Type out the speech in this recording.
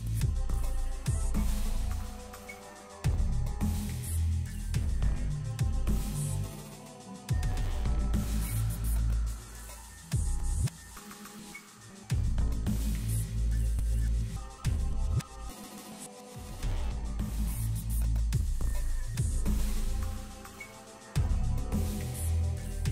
(no speech)